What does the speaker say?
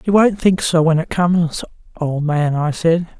"You won't think so when it comes, old man," I said.